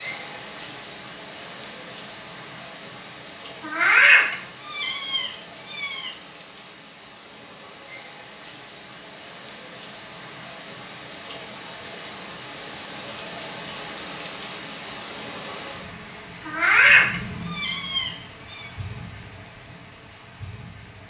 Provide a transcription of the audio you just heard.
(no speech)